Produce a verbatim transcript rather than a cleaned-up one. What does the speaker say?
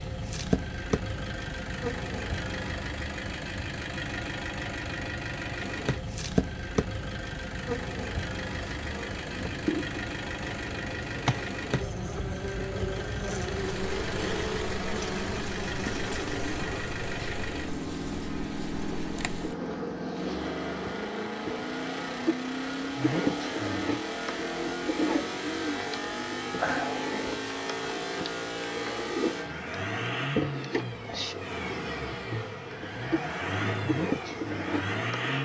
(no speech)